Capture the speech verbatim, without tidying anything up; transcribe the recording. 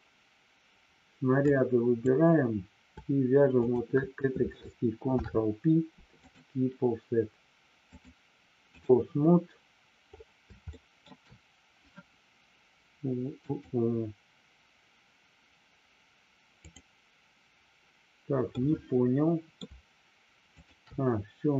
снаряды выбираем и вяжем вот к этой части контрол пи и полсет. Посмут. Так, не понял. А, все.